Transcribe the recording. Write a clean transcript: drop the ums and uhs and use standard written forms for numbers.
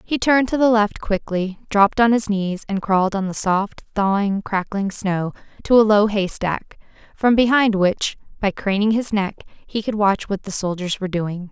He turned to the left quickly, dropped on his knees, and crawled on the soft, thawing, crackling snow to a low haystack, from behind which, by craning his neck, he could watch what the soldiers were doing.